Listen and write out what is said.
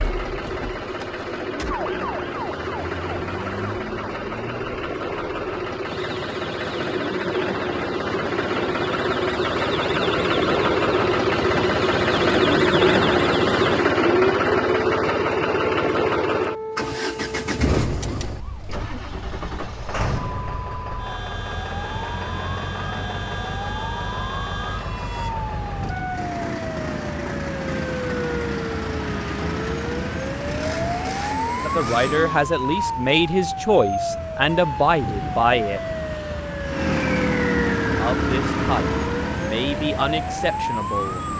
The rider has at least made his choice and abided by it. Of this type may be unexceptionable